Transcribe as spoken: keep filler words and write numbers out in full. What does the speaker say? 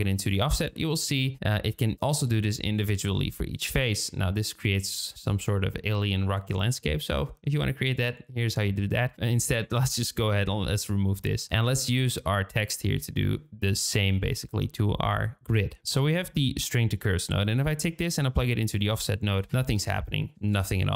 get into the offset, you will see uh, it can also do this individually for each face. Now this creates some sort of alien rocky landscape. So if you want to create that, here's how you do that. And instead, let's just go ahead and let's remove this. And let's use our text here to do the same basically to our grid. So we have the string to curves node. And if I take this and I plug it into the offset node, nothing's happening, nothing at all.